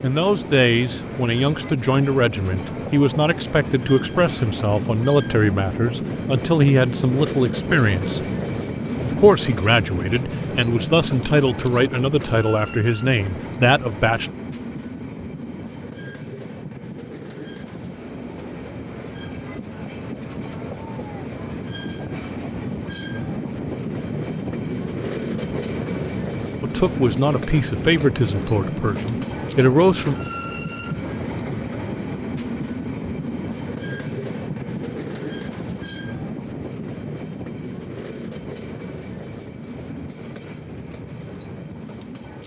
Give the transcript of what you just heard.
In those days, when a youngster joined a regiment, he was not expected to express himself on military matters until he had some little experience. Of course, he graduated, and was thus entitled to write another title after his name, that of Bachelor. What took was not a piece of favoritism toward a person. It arose from